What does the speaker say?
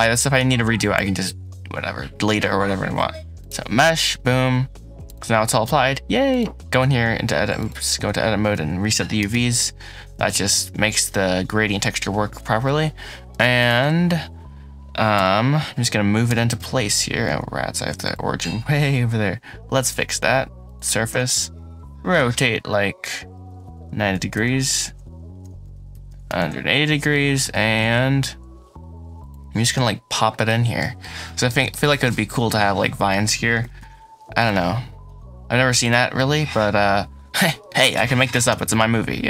this if I need to redo it, I can just whatever, delete it or whatever I want. So mesh, boom. So now it's all applied. Yay! Go in here into edit. Oops, go to edit mode and reset the UVs. That just makes the gradient texture work properly. And I'm just gonna move it into place here. Oh rats, I have the origin way over there. Let's fix that. Surface. Rotate like 90 degrees. 180 degrees, and I'm just gonna like pop it in here. So I feel like it would be cool to have like vines here. I don't know. I've never seen that really, but hey, I can make this up. It's in my movie.